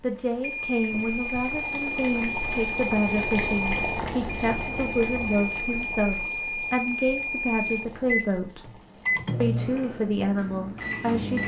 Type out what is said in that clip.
The day came when the rabbit again gave the badger fishing. He kept the wooden boat himself, and gave the badger the clay boat. He paid too for the animal, as she